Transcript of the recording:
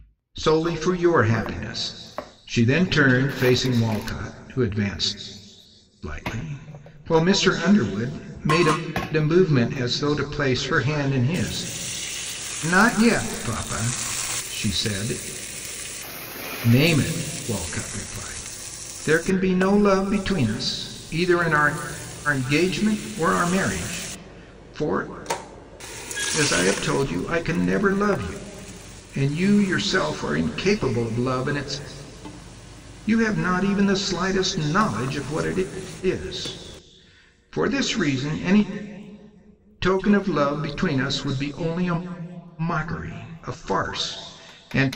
solely for your happiness." She then turned, facing Walcott, who advanced slightly, while Mr. Underwood made a movement as though to place her hand in his. "Not yet, Papa," she said. "Name it," Walcott replied. "There can be no love between us, either in our engagement or our marriage. For, as I have told you, I can never love you, and you yourself are incapable of love, and you have not even the slightest knowledge of what it is. For this reason, any token of love between us would be only a mockery, a farce, and